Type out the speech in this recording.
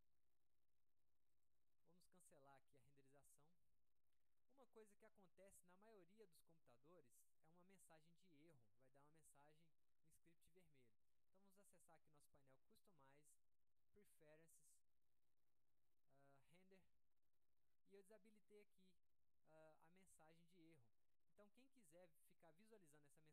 Vamos cancelar aqui a renderização. Uma coisa que acontece na maioria dos computadores é uma mensagem de erro, vai dar uma mensagem, um script vermelho. Então vamos acessar aqui nosso painel Customize, Preferences, Render, e eu desabilitei aqui a mensagem de erro. Então quem quiser ficar visualizando essa mensagem